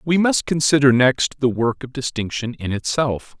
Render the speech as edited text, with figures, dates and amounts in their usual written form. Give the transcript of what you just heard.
We must consider next the work of distinction in itself.